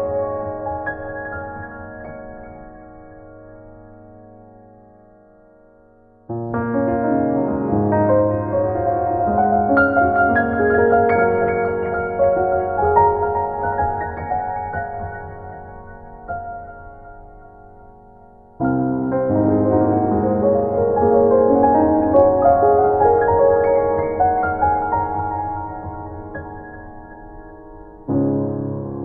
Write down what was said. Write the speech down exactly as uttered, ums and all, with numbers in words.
(no speech)